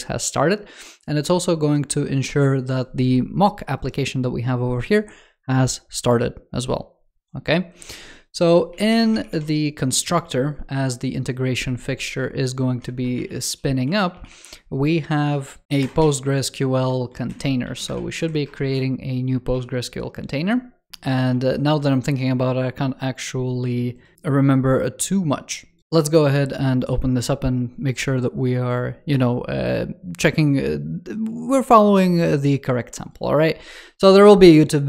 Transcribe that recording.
has started. And it's also going to ensure that the mock application that we have over here has started as well. Okay. So in the constructor, as the integration fixture is going to be spinning up, we have a PostgreSQL container. So we should be creating a new PostgreSQL container. And now that I'm thinking about it, I can't actually remember too much. Let's go ahead and open this up and make sure that we are, checking, we're following the correct sample, all right? So there will be a YouTube